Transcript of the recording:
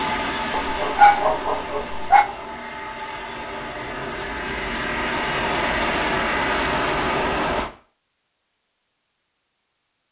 (no speech)